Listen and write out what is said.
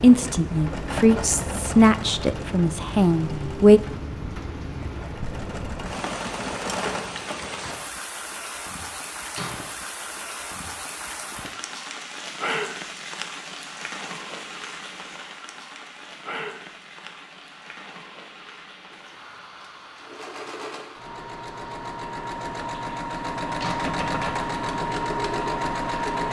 Instantly, Freach snatched it from his hand and wiggled.